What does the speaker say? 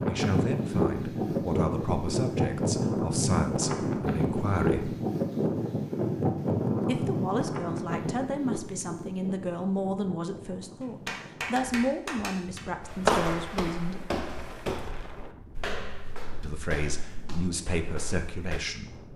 We shall then find what are the proper subjects of science and inquiry. If the Wallace girls liked her, there must be something in the girl more than was at first thought. Thus more than one of Miss Braxton's girls reasoned. To the phrase newspaper circulation.